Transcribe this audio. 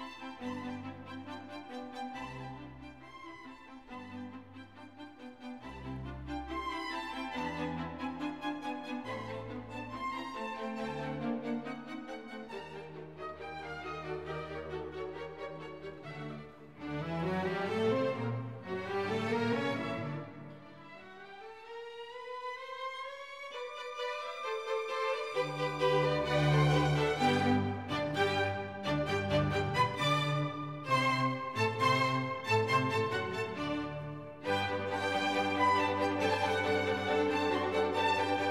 (no speech)